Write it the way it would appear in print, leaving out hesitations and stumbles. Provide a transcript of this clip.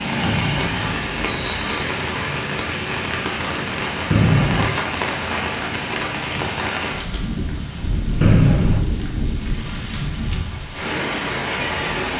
(no speech)